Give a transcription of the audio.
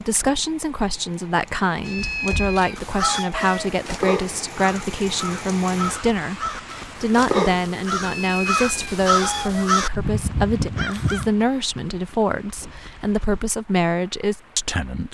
Discussions and questions of that kind, which are like the question of how to get the greatest gratification from one's dinner, did not then and do not now exist for those for whom the purpose of a dinner is the nourishment it affords, and the purpose of marriage is tenants.